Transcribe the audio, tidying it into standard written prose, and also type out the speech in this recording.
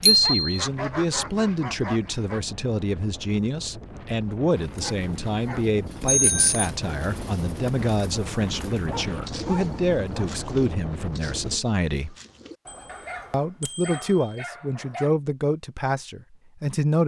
This sea reason would be a splendid tribute to the versatility of his genius, and would at the same time be a biting satire on the demigods of French literature, who had dared to exclude him from their society. Out with little Two Eyes when she drove the goat to pasture, and to notice